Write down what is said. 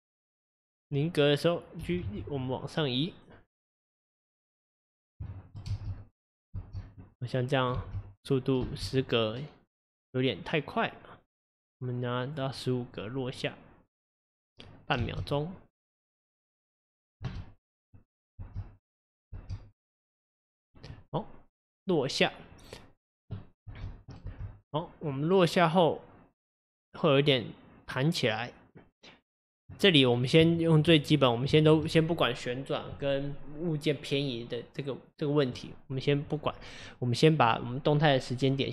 零格的时候，我们往上移，像这样速度10格有点太快了，我们拿到15格落下，半秒钟。好，落下。好，我们落下后会有一点弹起来。这里我们先用最基本，我们先不管旋转跟物件偏移的这个问题，我们先不管，我们先把我们动态的时间点